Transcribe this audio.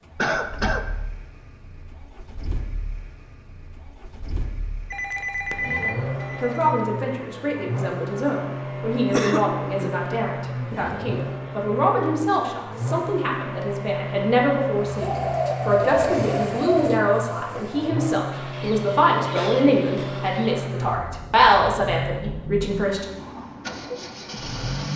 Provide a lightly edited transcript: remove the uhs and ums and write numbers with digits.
Her father's adventures greatly resembled his own, when he has been wandering as a knight-errant without a kingdom. But when Robin himself shot, something happened that his band had never before seen. For a gust of wind blew his arrow aside, and he himself, who was the finest bowman in England, had missed the target. "Well," said Anthony, reaching for his